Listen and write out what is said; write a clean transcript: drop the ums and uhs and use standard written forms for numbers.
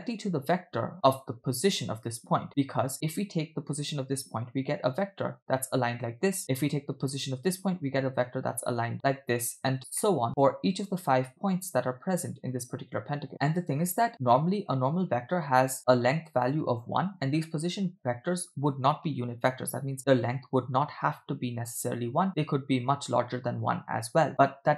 to the vector of the position of this point, because if we take the position of this point, we get a vector that's aligned like this. If we take the position of this point, we get a vector that's aligned like this, and so on for each of the 5 points that are present in this particular pentagon. And the thing is that normally a normal vector has a length value of 1, and these position vectors would not be unit vectors. That means their length would not have to be necessarily 1. They could be much larger than 1 as well. But that